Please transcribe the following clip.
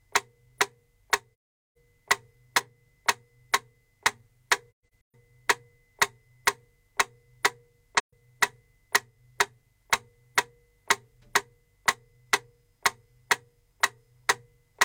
(no speech)